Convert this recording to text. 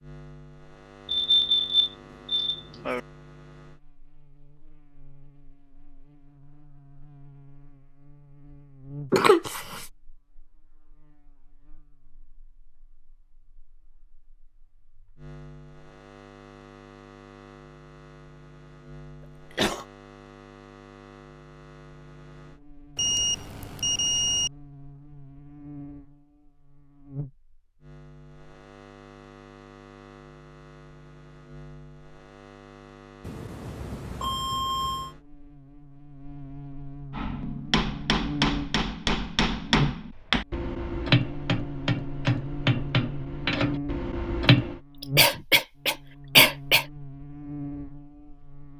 (no speech)